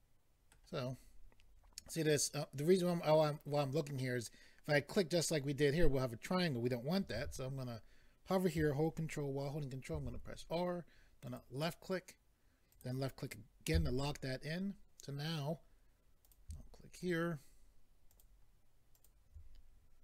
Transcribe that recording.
So see this, the reason why I'm looking here is if I click just like we did here, we'll have a triangle. We don't want that. So I'm going to hover here, hold control. While holding control, I'm going to press R. I'm going to left click, then left click again to lock that in. So now I'll click here.